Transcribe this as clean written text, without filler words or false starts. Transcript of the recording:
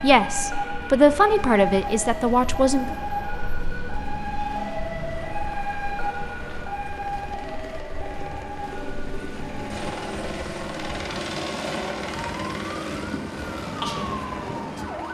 Yes, but the funny part of it is that the watch wasn't...